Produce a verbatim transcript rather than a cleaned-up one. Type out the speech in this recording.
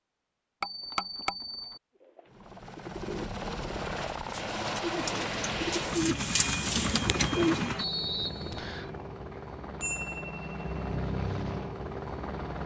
(no speech)